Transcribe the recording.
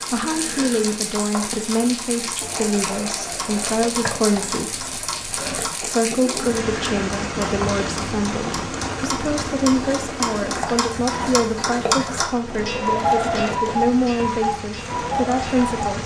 A high ceiling adorned with many-faced cylinders encircled the cornices, circled over the chamber where the lords assembled. We suppose that in this hour one does not feel the frightful discomfort of the evidence with no moral basis, without principle,